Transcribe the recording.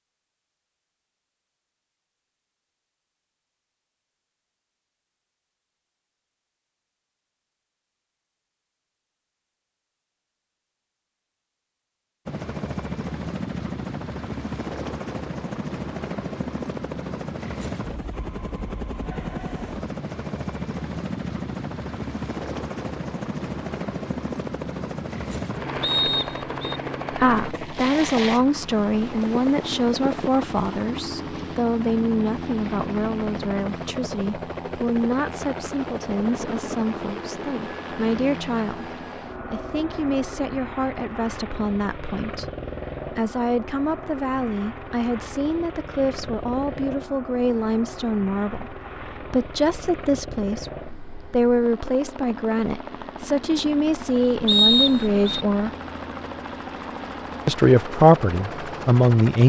Ah, that is a long story, and one that shows our forefathers, though they knew nothing about railroads or electricity, were not such simpletons as some folks think. My dear child, I think you may set your heart at rest upon that point. As I had come up the valley, I had seen that the cliffs were all beautiful gray limestone marble, but just at this place they were replaced by granite, such as you may see in London Bridge or history of property among the